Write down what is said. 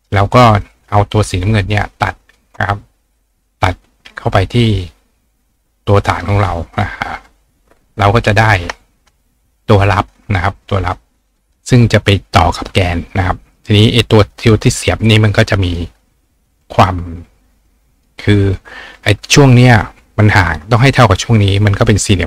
แล้วก็เอาตัวสีน้ำเงินเนี่ยตัดนะครับตัดเข้าไปที่ตัวฐานของเราเราก็จะได้ตัวรับนะครับตัวรับซึ่งจะไปต่อกับแกนนะครับทีนี้ไอตัวที่เสียบนี่มันก็จะมีความคือไอช่วงเนี้ยมันห่างต้องให้เท่ากับช่วงนี้มันก็เป็นสี่เหลี่ยม